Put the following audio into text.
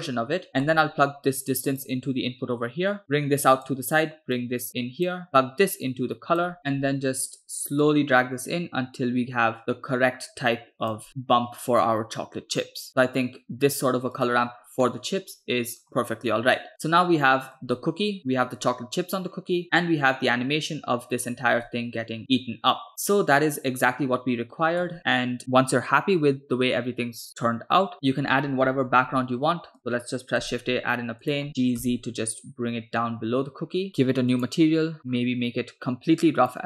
of it, and then I'll plug this distance into the input over here, bring this out to the side, bring this in here, plug this into the color, and then just slowly drag this in until we have the correct type of bump for our chocolate chips. So I think this sort of a color ramp for the chips is perfectly all right. So now we have the cookie, we have the chocolate chips on the cookie, and we have the animation of this entire thing getting eaten up. So that is exactly what we required. And once you're happy with the way everything's turned out, you can add in whatever background you want. So let's just press Shift A, add in a plane, GZ to just bring it down below the cookie, give it a new material, maybe make it completely rough